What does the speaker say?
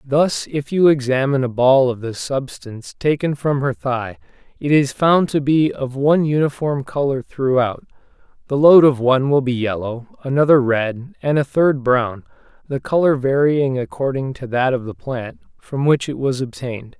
Thus, if you examine a ball of this substance taken from her thigh, it is found to be of one uniform color throughout. The load of one will be yellow, another red, and a third brown, the color varying according to that of the plant from which it was obtained.